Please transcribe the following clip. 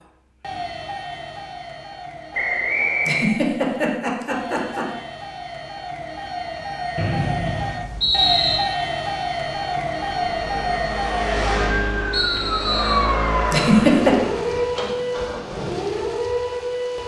(no speech)